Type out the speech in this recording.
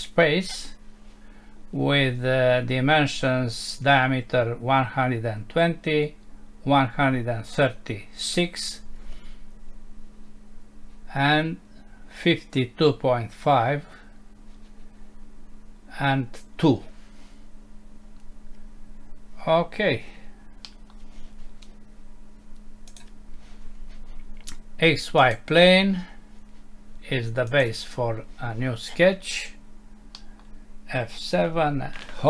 space with dimensions diameter 120, 136 and 52.5 and 2. Okay, XY plane is the base for a new sketch. F7,